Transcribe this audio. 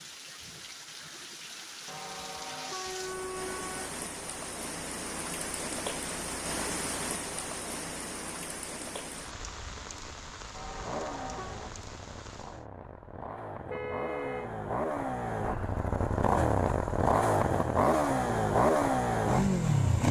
(no speech)